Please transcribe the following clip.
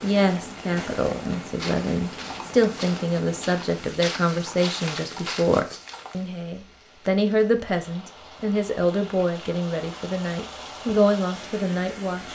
Yes, capital, answered Levin, still thinking of the subject of their conversation just before. Hay. Then he heard the peasant and his elder boy getting ready for the night, and going off for the night watch